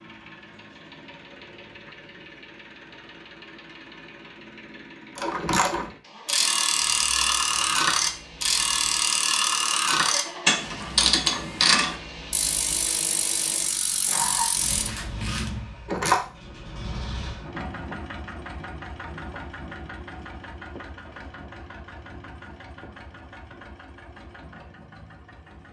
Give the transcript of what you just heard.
(no speech)